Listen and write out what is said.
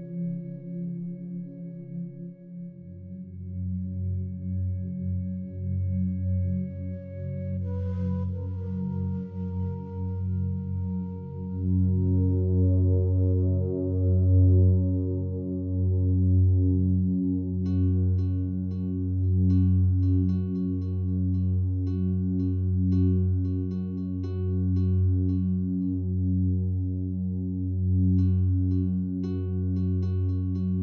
(no speech)